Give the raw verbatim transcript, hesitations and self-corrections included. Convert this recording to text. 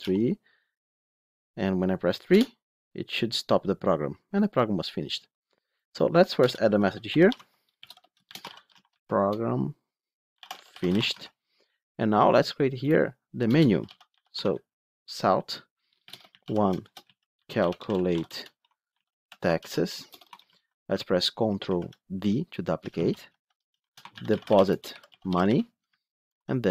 three, and when I press three, it should stop the program, and the program was finished. So let's first add a message here, program finished, and now let's create here the menu. So salt one, calculate taxes. Let's press control D to duplicate, deposit money, and then